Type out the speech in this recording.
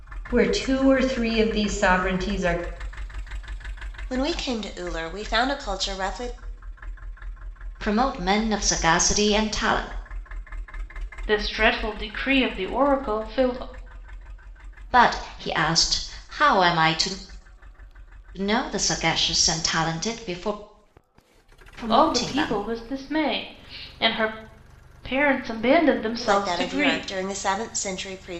where 2 or 3 of these sovereignties are... When we came to Uller, we found a culture roughly... promote men of sagacity and talent. This dreadful decree of the oracle filled... But, he asked, how am I to know the sagacious and talented before promoting all the people them? Was dismay, and her parents abandoned themselves to grief. During the 7th century